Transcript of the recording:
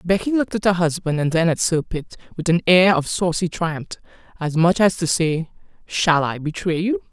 Becky looked at her husband and then at Sir Pitt with an air of saucy triumph, as much as to say, "Shall I betray you?"